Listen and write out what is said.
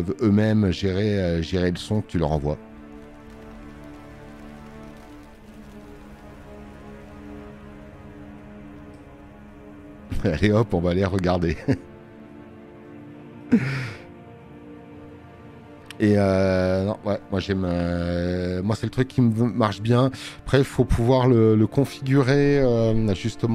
eux-mêmes gérer le son que tu leur envoies. Allez hop, on va aller regarder. Et non, ouais, moi j'aime. Moi c'est le truc qui me marche bien. Après, il faut pouvoir le configurer justement.